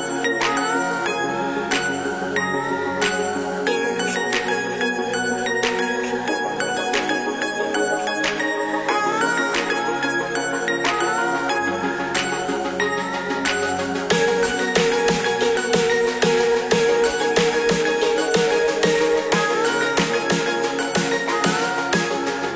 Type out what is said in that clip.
(no speech)